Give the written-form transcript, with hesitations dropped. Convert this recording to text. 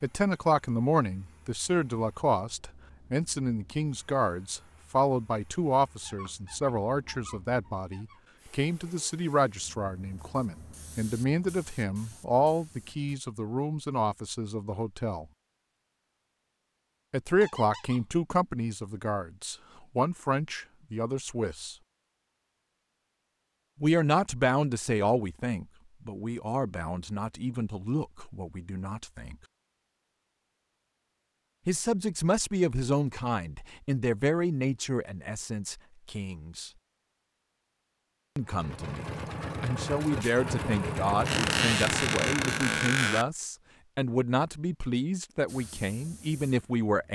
At 10 o'clock in the morning, the Sieur de Lacoste, ensign in the King's Guards, followed by 2 officers and several archers of that body, came to the city registrar named Clement, and demanded of him all the keys of the rooms and offices of the hotel. At 3 o'clock came 2 companies of the guards, one French, the other Swiss. We are not bound to say all we think, but we are bound not even to look what we do not think. His subjects must be of his own kind, in their very nature and essence, kings. Come to me, and shall we dare to think God would send us away if we came thus, and would not be pleased that we came, even if we were